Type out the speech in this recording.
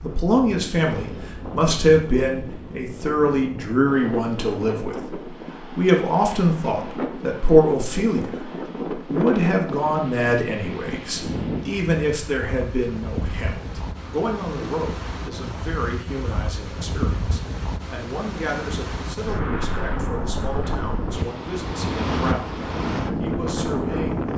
The Polonius family must have been a thoroughly dreary one to live with. We have often thought that poor Ophelia would have gone mad anyways, even if there had been no Hamilton. Going on the road is a very humanizing experience, and one gathers a considerable respect for the small towns one visits in and around. He was surveying